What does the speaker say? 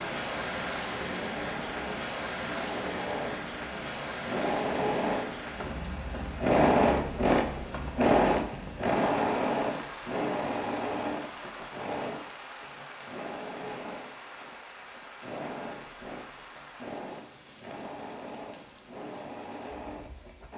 (no speech)